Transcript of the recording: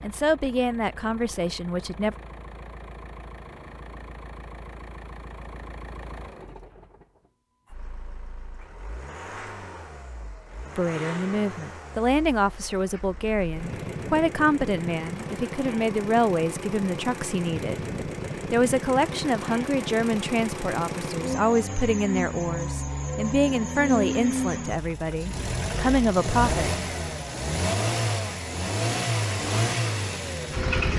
And so began that conversation which had never... operator in the movement. The landing officer was a Bulgarian, quite a competent man. If he could have made the railways give him the trucks he needed. There was a collection of hungry German transport officers, always putting in their oars, and being infernally insolent to everybody, coming of a prophet.